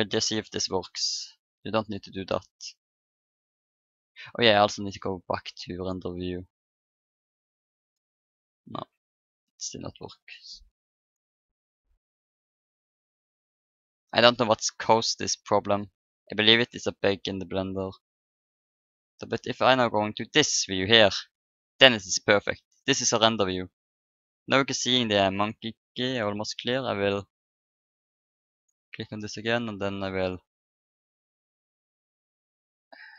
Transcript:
Just see if this works. You don't need to do that. Oh yeah, I also need to go back to render view. No, it still not works. I don't know what's caused this problem. I believe it is a bug in the Blender. So, but if I now go into this view here, then it is perfect. This is a render view. Now you can see in the monkey key almost clear. I will click on this again and then I will